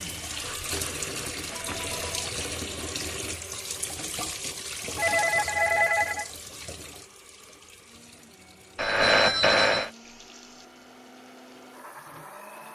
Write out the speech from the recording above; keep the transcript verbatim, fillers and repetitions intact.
(no speech)